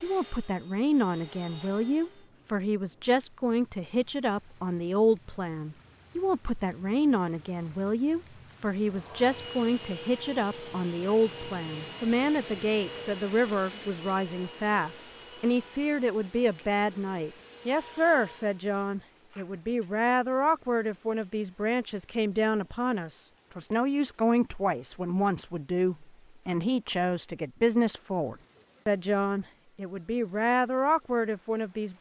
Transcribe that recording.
You won't put that rein on again, will you?" For he was just going to hitch it up on the old plan. "You won't put that rein on again, will you?" For he was just going to hitch it up on the old plan. The man at the gate said the river was rising fast, and he feared it would be a bad night. "Yes, sir," said John. "It would be rather awkward if one of these branches came down upon us." 'Twas no use going twice when once would do, and he chose to get business forward, said John. "It would be rather awkward if one of these